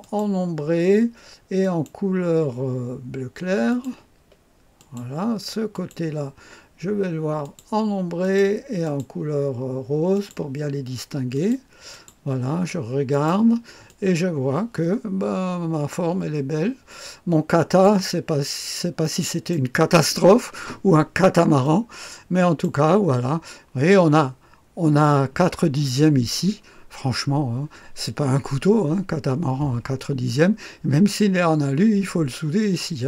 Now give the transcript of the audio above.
en ombré et en couleur bleu clair. Voilà, ce côté-là, je vais le voir en ombré et en couleur rose pour bien les distinguer. Voilà, je regarde et je vois que ma forme elle est belle. Mon kata, c'est pas si c'était une catastrophe ou un catamaran, mais en tout cas, voilà. Vous voyez, on a 4/10 ici. Franchement, hein, c'est pas un couteau, hein, catamaran à 4/10. Même s'il est en alu, il faut le souder ici. Hein.